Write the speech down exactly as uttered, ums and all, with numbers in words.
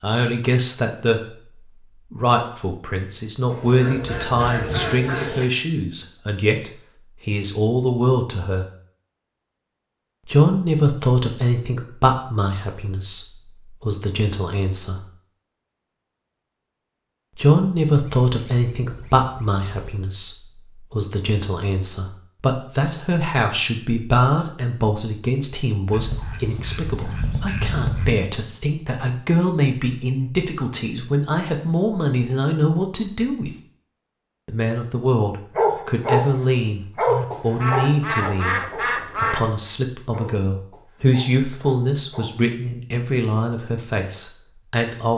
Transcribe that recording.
I only guess that the rightful prince is not worthy to tie the strings of her shoes, and yet he is all the world to her. John never thought of anything but my happiness, was the gentle answer. John never thought of anything but my happiness, was the gentle answer. But that her house should be barred and bolted against him was inexplicable. I can't bear to think that a girl may be in difficulties when I have more money than I know what to do with. The man of the world could ever lean, or need to lean, upon a slip of a girl, whose youthfulness was written in every line of her face, and of